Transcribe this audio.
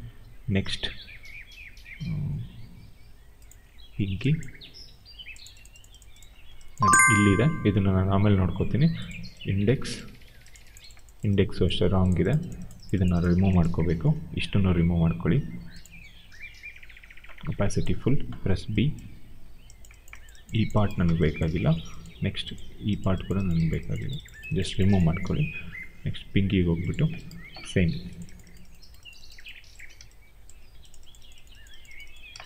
Next ಹಿಂಗೆ ಇಲ್ಲಿದೆ, ಇದನ್ನು ನಾನು ಆಮೇಲೆ ನೋಡ್ಕೋತೀನಿ. ಇಂಡೆಕ್ಸು ಅಷ್ಟೇ ರಾಂಗ್ ಇದೆ, ಇದನ್ನು ರಿಮೂವ್ ಮಾಡ್ಕೋಬೇಕು. ಇಷ್ಟನ್ನು ರಿಮೂವ್ ಮಾಡ್ಕೊಳ್ಳಿ. Opacity full, press B. ಈ ಪಾರ್ಟ್ ನನಗೆ ಬೇಕಾಗಿಲ್ಲ. ನೆಕ್ಸ್ಟ್ ಈ ಪಾರ್ಟ್ ಕೂಡ ನನಗೆ ಬೇಕಾಗಿಲ್ಲ, ಜಸ್ಟ್ ರಿಮೂವ್ ಮಾಡ್ಕೊಳ್ಳಿ. ನೆಕ್ಸ್ಟ್ ಪಿಂಕಿಗೆ ಹೋಗ್ಬಿಟ್ಟು ಸೇಮ್